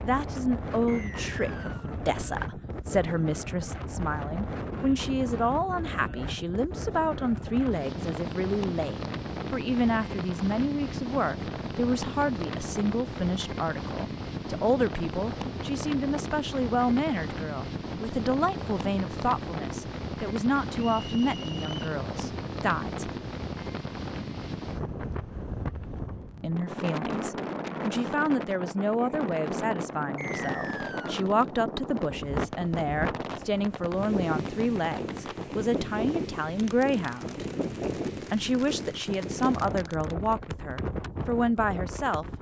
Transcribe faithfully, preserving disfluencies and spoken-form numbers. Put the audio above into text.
"That is an old trick of Fidessa," said her mistress, smiling. "When she is at all unhappy she limps about on three legs as if really lame, for even after these many weeks of work there was hardly a single finished article. To older people she seemed an especially well mannered girl, with a delightful vein of thoughtfulness that was not too often met in young girls. Besides, in her feelings, when she found that there was no other way of satisfying herself, she walked up to the bushes, and there, standing forlornly on three legs, was a tiny Italian greyhound, and she wished that she had some other girl to walk with her, for when by herself